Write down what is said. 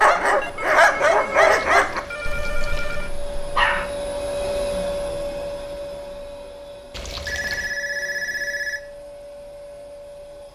(no speech)